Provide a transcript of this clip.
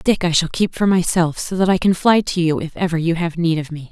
Dick I shall keep for myself so that I can fly to you if ever you have need of me.